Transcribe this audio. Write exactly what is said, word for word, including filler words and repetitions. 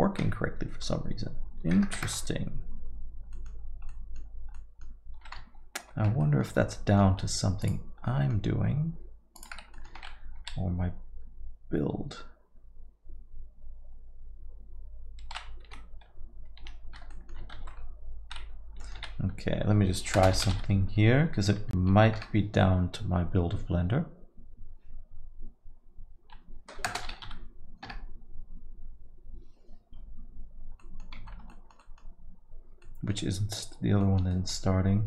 working correctly for some reason. Interesting. I wonder if that's down to something I'm doing or my build. Okay, let me just try something here because it might be down to my build of Blender. Which isn't the other one that's starting.